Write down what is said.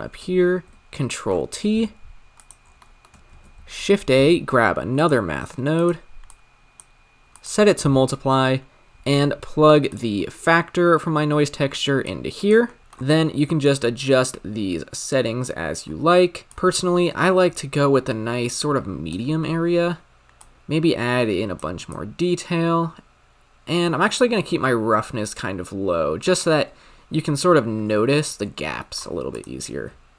up here, Control T, Shift A, grab another math node, set it to multiply, and plug the factor from my noise texture into here. Then you can just adjust these settings as you like. Personally, I like to go with a nice sort of medium area, maybe add in a bunch more detail, and I'm actually going to keep my roughness kind of low, just so that you can sort of notice the gaps a little bit easier.